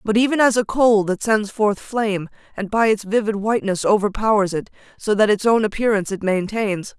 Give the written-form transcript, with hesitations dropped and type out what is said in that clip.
But even as a coal that sends forth flame, and by its vivid whiteness overpowers it, so that its own appearance it maintains,